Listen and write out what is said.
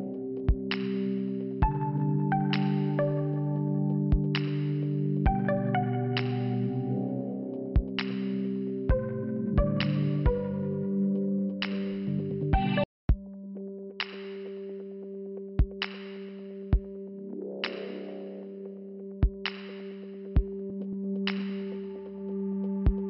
(no speech)